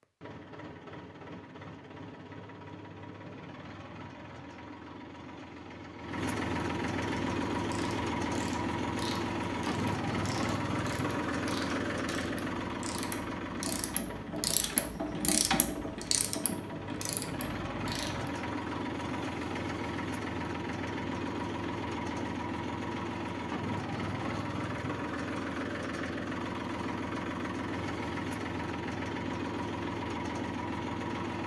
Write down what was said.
(no speech)